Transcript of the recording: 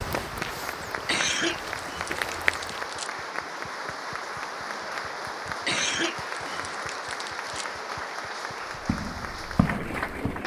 (no speech)